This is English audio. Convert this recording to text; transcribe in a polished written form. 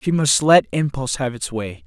He must let impulse have its way.